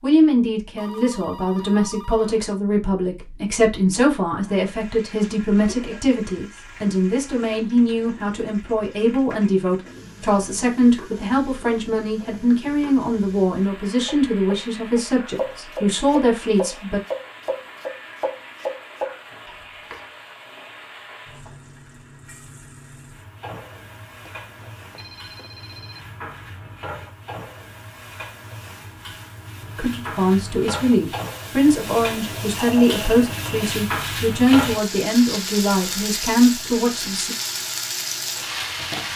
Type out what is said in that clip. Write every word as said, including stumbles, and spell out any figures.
William indeed cared little about the domestic politics of the Republic, except insofar as they affected his diplomatic activities, and in this domain he knew how to employ able and devout Charles the Second, with the help of French money, had been carrying on the war in opposition to the wishes of his subjects, who saw their fleets but could advance to his relief. Prince of Orange, who steadily opposed the treaty, returned towards the end of July to his camp to watch the sea.